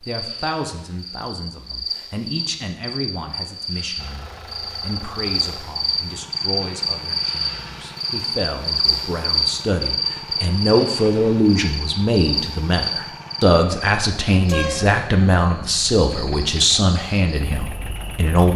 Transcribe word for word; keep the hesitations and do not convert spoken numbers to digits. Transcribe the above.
There are thousands and thousands of them, and each and every one has its mission and preys upon and destroys other dreamers. He fell into a brown study, and no further allusion was made to the matter. Suggs ascertained the exact amount of the silver which his son handed him in an old